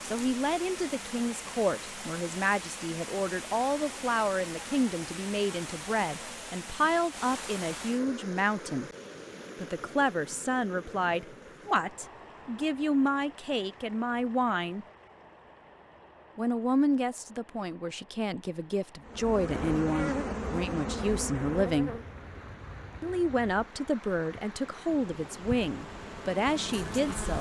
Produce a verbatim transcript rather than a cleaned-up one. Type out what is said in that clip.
So he led him to the king's court, where his majesty had ordered all the flour in the kingdom to be made into bread and piled up in a huge mountain. But the clever son replied, "What? Give you my cake and my wine?" When a woman gets to the point where she can't give a gift of joy to anyone, there ain't much use in her living. Lily went up to the bird and took hold of its wing, but as she did so,